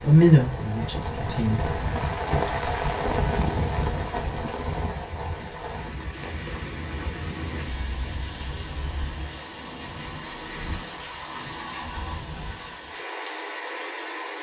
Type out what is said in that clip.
A minnow will just continue.